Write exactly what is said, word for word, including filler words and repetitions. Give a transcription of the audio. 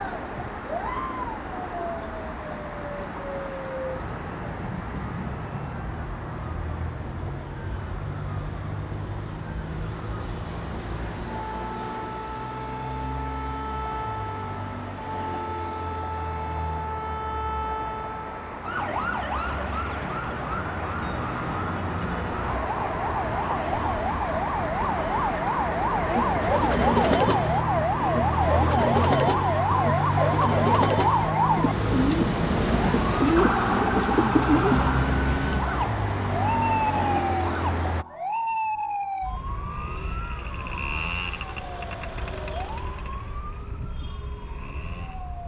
(no speech)